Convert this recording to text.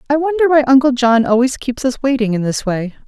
I wonder why Uncle John always keeps us waiting in this way.